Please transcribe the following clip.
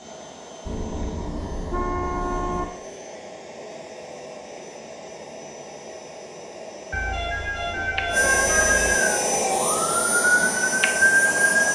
(no speech)